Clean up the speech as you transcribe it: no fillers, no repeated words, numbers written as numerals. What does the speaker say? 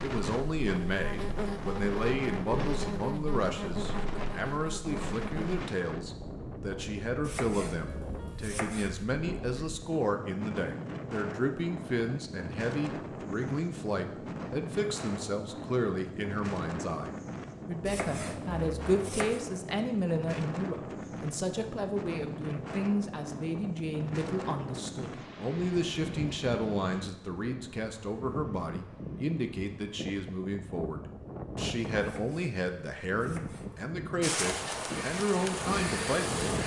It was only in May, when they lay in bundles among the rushes, amorously flicking their tails, that she had her fill of them, taking as many as a score in the day. Their drooping fins and heavy, wriggling flight had fixed themselves clearly in her mind's eye. Rebecca had as good taste as any milliner in Europe, and such a clever way of doing things as Lady Jane little understood. Only the shifting shadow lines that the reeds cast over her body indicate that she is moving forward. She had only had the heron and the crayfish and her own kind to fight with,